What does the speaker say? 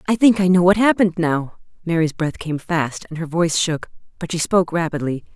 I think I know what happened now. Mary's breath came fast and her voice shook, but she spoke rapidly.